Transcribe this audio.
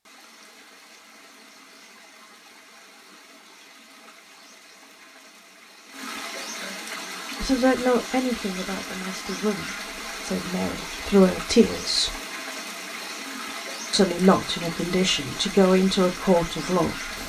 I don't know anything about the nasty woman, said Mary, through her tears. Certainly not in a condition to go into a court of law,